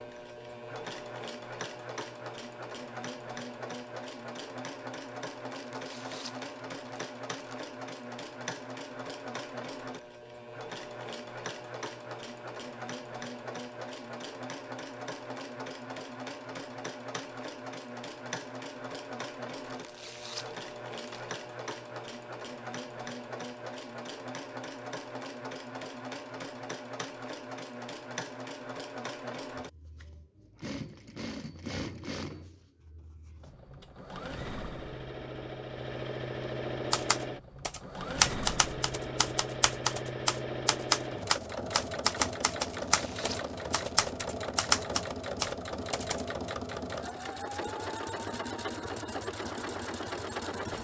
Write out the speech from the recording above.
(no speech)